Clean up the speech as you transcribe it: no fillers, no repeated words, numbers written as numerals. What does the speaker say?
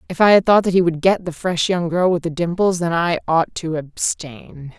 If I had thought that he would get the fresh young girl with the dimples, then I ought to abstain.